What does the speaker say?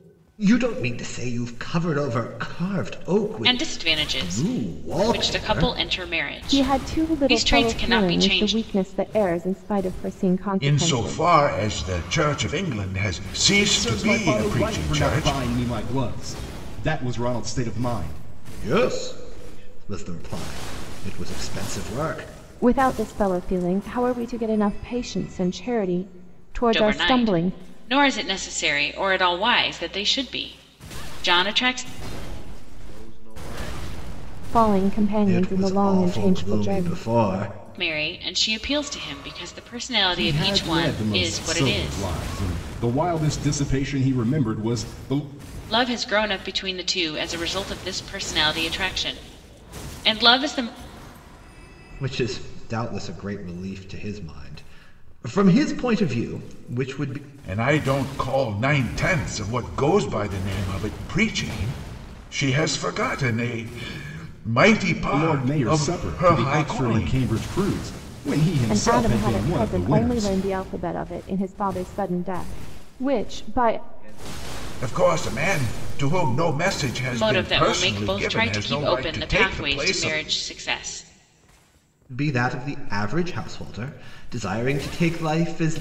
You don't mean to say you've covered over carved oak with... And disadvantages, which the couple enter marriage. He had too little These traits cannot be changed. The weakness that errs in spite of foreseeing consequences. Insofar as the Church of England has ceased to be a preaching church... buying me my gloves. That was Ronald's state of mind. Yes, was the reply. It was expensive work. Without this fellow feeling, how are we to get enough patience and charity towards our stumbling? Nor is it necessary, or at all wise, that they should be. John attracts falling companions in the long and changeful journey. Before. Mary, and she appeals to him because the personality of each one is what it is. The wildest dissipation he remembered was the... Love has grown up between the two as a result of this personality attraction. And love is the... Which is doubtless a great relief to his mind. From his point of view, which would be... And I don't call 9/10 of what goes by the name of it preaching. She has forgotten a mighty part of her high calling. Cambridge cruise, when he himself and Adam had at present only learned the alphabet of it in his father's sudden death, which, by... Of course, a man to whom no message has been personally given try to keep open the pathways to marriage success. Be that of the average householder, desiring to take life as